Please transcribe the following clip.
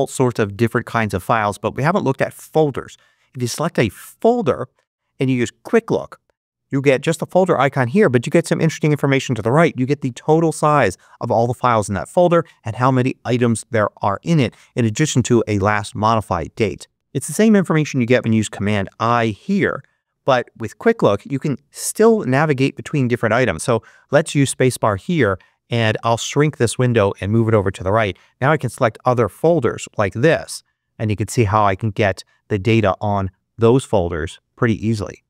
all sorts of different kinds of files, but we haven't looked at folders. If you select a folder and you use Quick Look, you get just a folder icon here, but you get some interesting information to the right. You get the total size of all the files in that folder and how many items there are in it, in addition to a last modified date. It's the same information you get when you use Command I here, but with Quick Look you can still navigate between different items. So let's use spacebar here and I'll shrink this window and move it over to the right. Now I can select other folders like this, and you can see how I can get the data on those folders pretty easily.